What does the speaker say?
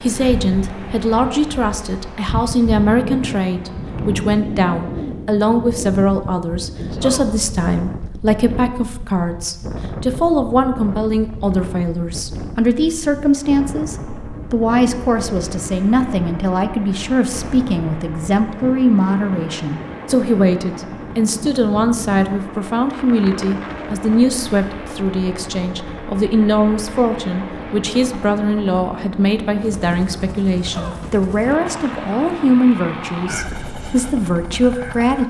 His agent had largely trusted a house in the American trade, which went down, along with several others, just at this time, like a pack of cards, the fall of one compelling other failures. Under these circumstances, the wise course was to say nothing until I could be sure of speaking with exemplary moderation. So he waited, and stood on one side with profound humility as the news swept through the exchange of the enormous fortune which his brother-in-law had made by his daring speculation. The rarest of all human virtues is the virtue of gratitude.